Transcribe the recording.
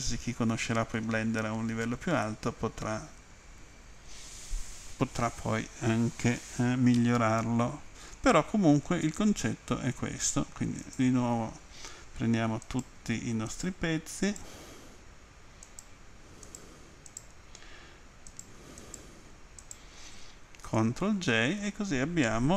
Chi conoscerà poi Blender a un livello più alto potrà poi anche migliorarlo, però comunque il concetto è questo. Quindi di nuovo prendiamo tutti i nostri pezzi, CTRL J, e così abbiamo